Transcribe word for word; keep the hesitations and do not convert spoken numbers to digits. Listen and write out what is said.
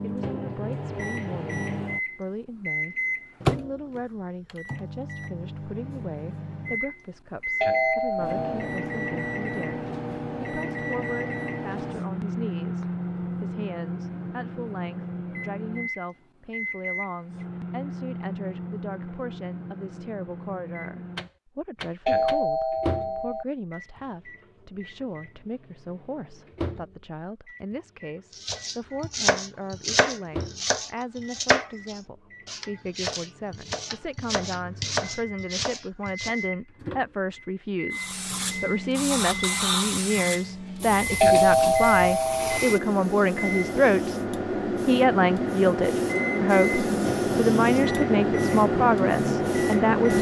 It was on a bright spring morning, early in May, when Little Red Riding Hood had just finished putting away the breakfast cups that her mother came whistling in from the dairy. He pressed forward, faster on his knees, his hands, at full length, dragging himself painfully along, and soon entered the dark portion of this terrible corridor. What a dreadful cold poor Granny must have, to be sure, to make her so hoarse, thought the child. In this case, the four tones are of equal length, as in the first example. See Figure forty-seven. The sick commandant, imprisoned in a ship with one attendant, at first refused, but receiving a message from the mutineers that, if he did not comply, they would come on board and cut his throats, he at length yielded, for hope, for the miners could make but small progress, and that would